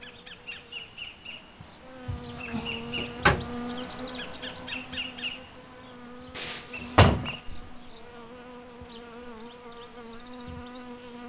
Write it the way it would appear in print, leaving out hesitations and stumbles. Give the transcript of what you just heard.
(no speech)